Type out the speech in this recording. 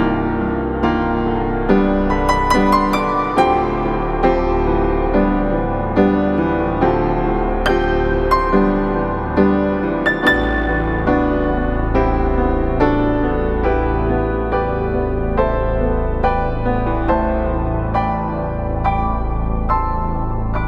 (no speech)